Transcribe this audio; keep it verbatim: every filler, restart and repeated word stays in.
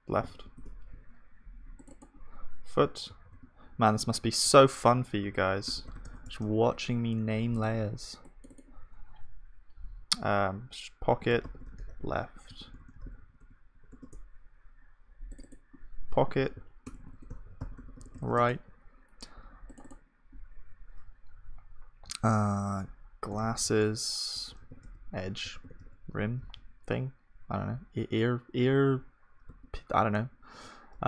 left. Foot. Man, this must be so fun for you guys. Just watching me name layers. Um, pocket, left. Pocket, right. Uh, glasses, edge, rim, thing. I don't know. Ear, ear. I don't know.